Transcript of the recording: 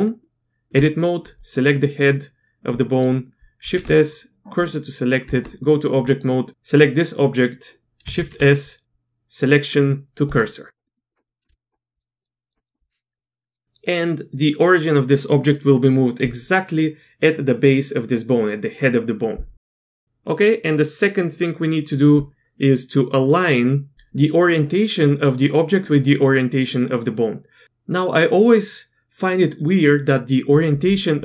Edit mode, select the head of the bone, Shift S, cursor to selected, go to object mode, select this object, Shift S, selection to cursor. And the origin of this object will be moved exactly at the base of this bone, at the head of the bone. Okay, and the second thing we need to do is to align the orientation of the object with the orientation of the bone. Now, I always find it weird that the orientation